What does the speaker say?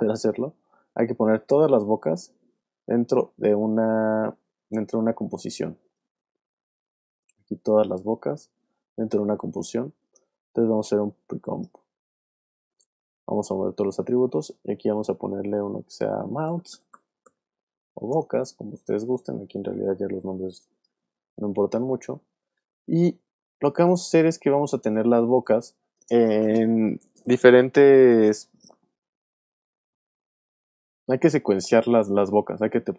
poder hacerlo, hay que poner todas las bocas dentro de una composición. Aquí todas las bocas dentro de una composición. Entonces vamos a hacer un precomp. Vamos a mover todos los atributos y aquí vamos a ponerle uno que sea mounts o bocas, como ustedes gusten. Aquí en realidad ya los nombres no importan mucho. Y lo que vamos a hacer es que vamos a tener las bocas en diferentes... Hay que secuenciar las bocas, hay que